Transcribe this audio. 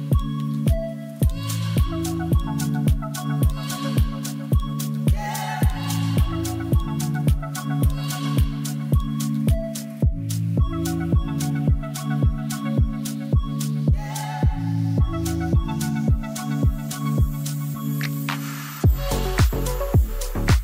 (no speech)